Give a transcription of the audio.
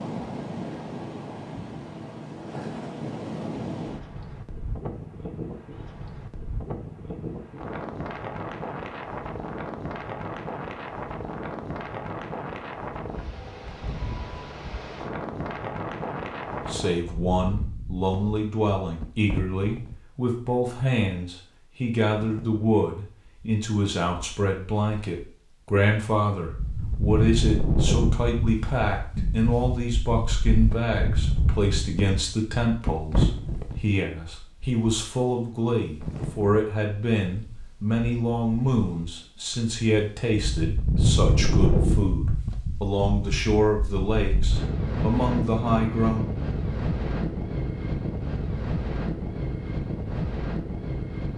Save one lonely dwelling. Eagerly, with both hands, he gathered the wood into his outspread blanket. "Grandfather, what is it so tightly packed in all these buckskin bags placed against the tent poles?" he asked. He was full of glee, for it had been many long moons since he had tasted such good food. Along the shore of the lakes, among the high-grown